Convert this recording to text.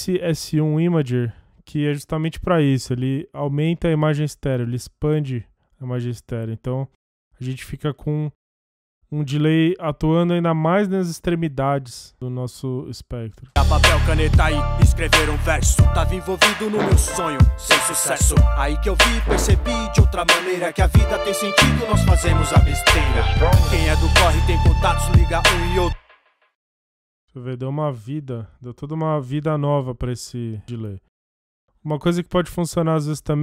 esse S1 Imager, que é justamente para isso. Ele aumenta a imagem estéreo, ele expande a imagem estéreo. Então a gente fica com um delay atuando ainda mais nas extremidades do nosso espectro. A papel, caneta aí, escrever um verso. Tava envolvido no meu sonho, sem sucesso. Aí que eu vi e percebi de outra maneira que a vida tem sentido, nós fazemos a besteira. Quem é do corre tem contatos, liga um e outro. Deixa eu ver, deu toda uma vida nova para esse delay. Uma coisa que pode funcionar às vezes também